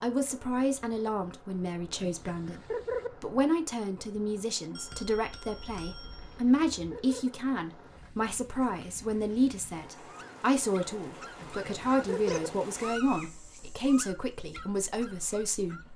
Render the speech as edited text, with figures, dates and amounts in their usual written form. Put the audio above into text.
I was surprised and alarmed when Mary chose Brandon. But when I turned to the musicians to direct their play, imagine, if you can, my surprise when the leader said, I saw it all, but could hardly realise what was going on. It came so quickly and was over so soon.